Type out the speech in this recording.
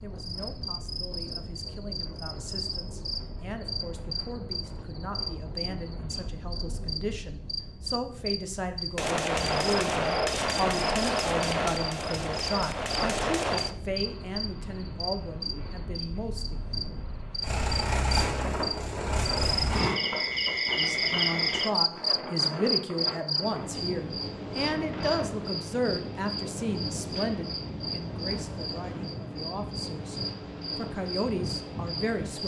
There was no possibility of his killing him without assistance, and of course the poor beast could not be abandoned in such a helpless condition. So Faye decided to go over and worry him while Lieutenant Baldwin got him a fatal shot. I think that Faye and Lieutenant Baldwin have been most and on the trot is ridiculed at once here. And it does look absurd after seeing the splendid and graceful riding of the officers, for coyotes are very swift.